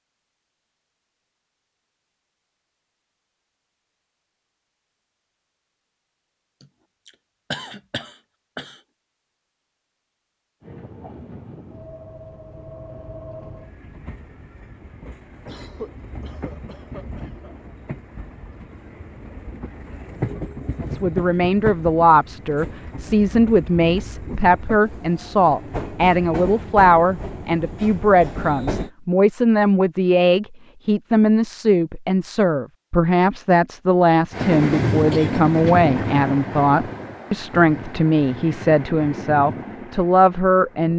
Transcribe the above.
With the remainder of the lobster, seasoned with mace, pepper, and salt, adding a little flour and a few breadcrumbs. Moisten them with the egg, heat them in the soup, and serve. Perhaps that's the last hymn before they come away, Adam thought. Strength to me, he said to himself, to love her and